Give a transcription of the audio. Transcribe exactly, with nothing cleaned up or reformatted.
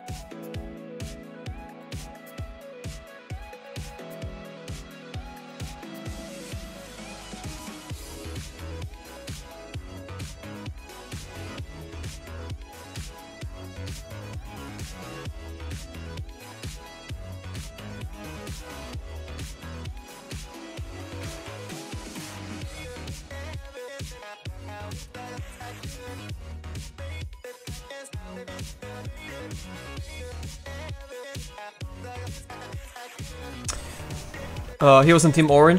Uh, he was on Team Orange.